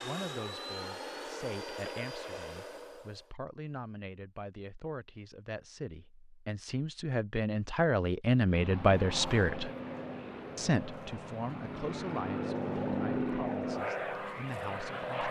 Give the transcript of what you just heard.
One of those boards, sate at Amsterdam, was partly nominated by the authorities of that city, and seems to have been entirely animated by their spirit. Sent to form a close alliance with the United Provinces in the House of Austria.